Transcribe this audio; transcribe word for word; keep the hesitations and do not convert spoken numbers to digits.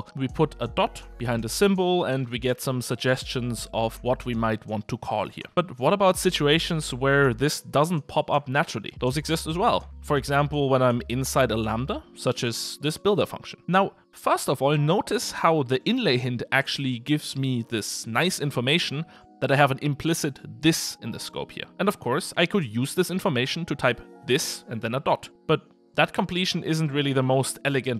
We put a dot behind the symbol and we get some suggestions of what we might want to call here. But what about situations where this doesn't pop up naturally? Those exist as well. For example, when I'm inside a Lambda, such as this builder function. Now, first of all, notice how the inlay hint actually gives me this nice information that I have an implicit this in the scope here. And of course, I could use this information to type this and then a dot. But that completion isn't really the most elegant